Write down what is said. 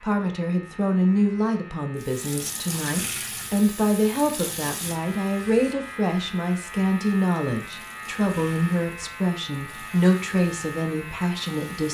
Parmiter had thrown a new light upon the business tonight, and by the help of that light I arrayed afresh my scanty knowledge. Trouble in her expression, no trace of any passionate